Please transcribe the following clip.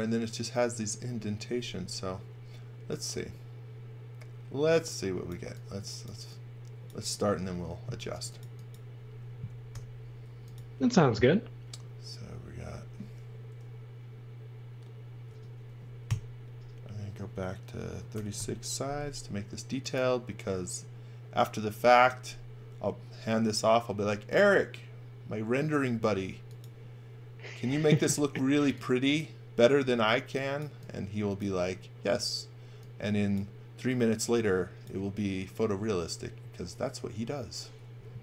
And then it just has these indentations. So let's see. Let's see what we get. Let's start and then we'll adjust. That sounds good. So we got, I'm going to go back to 36 sides to make this detailed, because after the fact, I'll hand this off. I'll be like, Eric, my rendering buddy, can you make this look really pretty, better than I can? And he will be like, yes. And in 3 minutes later, it will be photorealistic, because that's what he does.